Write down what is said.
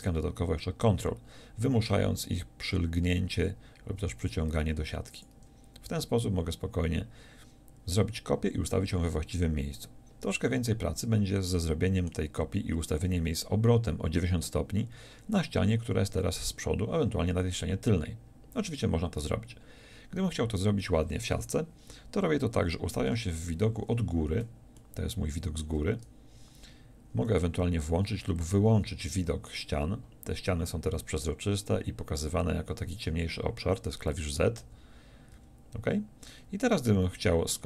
dodatkowo jeszcze control, wymuszając ich przylgnięcie lub też przyciąganie do siatki. W ten sposób mogę spokojnie zrobić kopię i ustawić ją we właściwym miejscu. Troszkę więcej pracy będzie ze zrobieniem tej kopii i ustawieniem jej z obrotem o 90 stopni na ścianie, która jest teraz z przodu, ewentualnie na tej ścianie tylnej. Oczywiście można to zrobić. Gdybym chciał to zrobić ładnie w siatce, to robię to tak, że ustawiam się w widoku od góry. To jest mój widok z góry. Mogę ewentualnie włączyć lub wyłączyć widok ścian. Te ściany są teraz przezroczyste i pokazywane jako taki ciemniejszy obszar. To jest klawisz Z. OK. I teraz gdybym chciał